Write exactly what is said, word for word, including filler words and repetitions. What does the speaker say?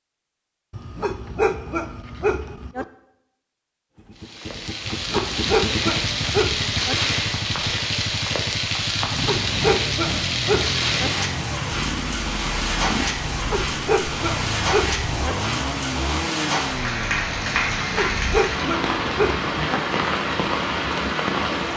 (no speech)